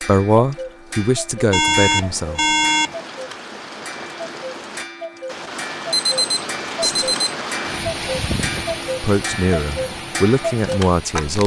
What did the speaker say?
Barrois, who wished to go to bed himself. Approached nearer. We're looking at Noirtier's